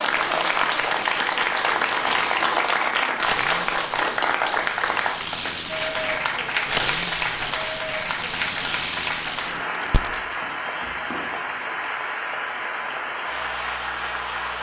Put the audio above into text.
(no speech)